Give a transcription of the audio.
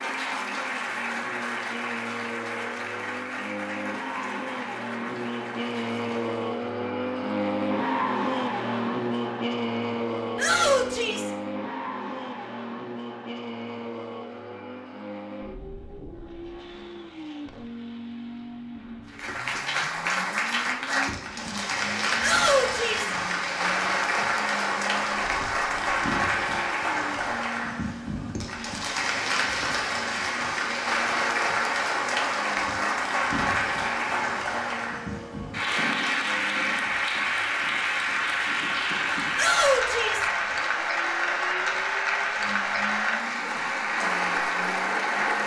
(no speech)